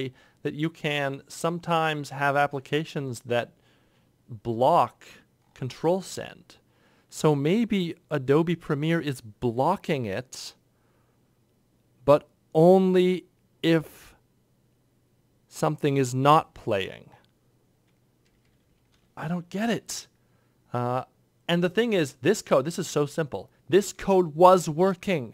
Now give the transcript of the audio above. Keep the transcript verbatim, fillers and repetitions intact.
that you can sometimes have applications that block control send. So maybe Adobe Premiere is blocking it, but only if something is not playing. I don't get it. Uh, and the thing is, this code, this is so simple. This code was working.